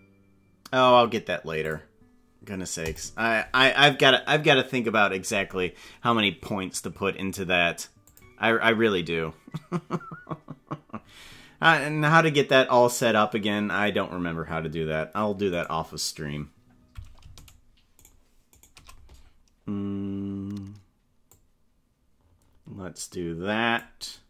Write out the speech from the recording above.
Oh, I'll get that later. Goodness sakes. I've got to think about exactly how many points to put into that. I really do. And how to get that all set up again, I don't remember how to do that. I'll do that off of stream. Let's do that.